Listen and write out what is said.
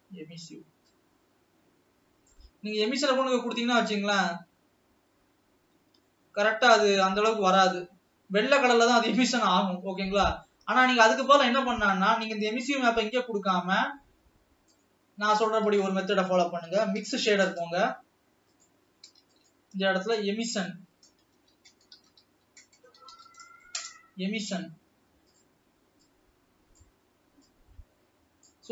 Emissive. நீங்க எமிஷனை கொண்டு கொடுத்தீங்கன்னா வச்சுங்களேன் கரெக்டா அது அந்த அளவுக்கு வராது. வெள்ளை கலர்ல தான் அது எமிஷன் ஆகும். ஓகேங்களா? ஆனா நீங்க அதுக்கு பதிலா என்ன பண்ணான்னா நீங்க இந்த எமிசிவ் மேப்பை இங்கே கொடுக்காம நான் சொல்றபடி ஒரு மெத்தடை ஃபாலோ பண்ணுங்க. மிக்ஸ் ஷேடர் போங்க. இந்த இடத்துல எமிஷன்